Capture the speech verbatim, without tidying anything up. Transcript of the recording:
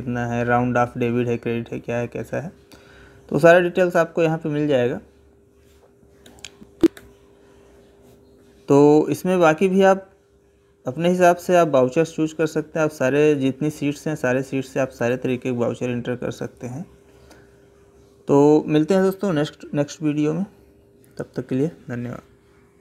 कितना है, round of debit है, क्रेडिट है, क्या है, कैसा है, तो सारा डिटेल्स आपको यहाँ पे मिल जाएगा। तो इसमें बाकी भी आप अपने हिसाब से आप वाउचर्स चूज कर सकते हैं। आप सारे जितनी सीट्स हैं सारे सीट्स से आप सारे तरीके के वाउचर इंटर कर सकते हैं। तो मिलते हैं दोस्तों नेक्स्ट नेक्स्ट वीडियो में, तब तक के लिए धन्यवाद।